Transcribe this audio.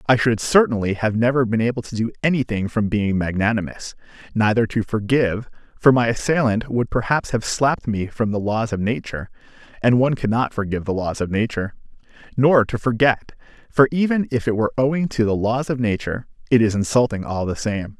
I should certainly have never been able to do anything from being magnanimous, neither to forgive, for my assailant would perhaps have slapped me from the laws of nature, and one cannot forgive the laws of nature, nor to forget, for even if it were owing to the laws of nature, it is insulting all the same.